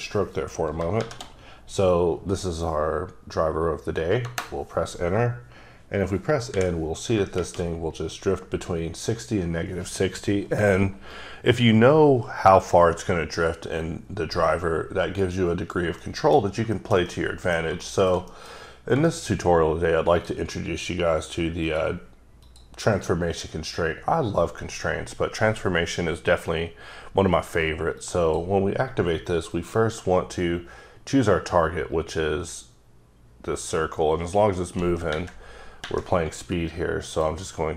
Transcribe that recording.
stroke there for a moment. So this is our driver of the day. We'll press enter. And if we press N, we'll see that this thing will just drift between 60 and -60. And if you know how far it's going to drift in the driver, that gives you a degree of control that you can play to your advantage. So in this tutorial today, I'd like to introduce you guys to the transformation constraint. I love constraints, but transformation is definitely one of my favorites. So when we activate this, we first want to choose our target, which is this circle. And as long as it's moving, we're playing speed here. So I'm just going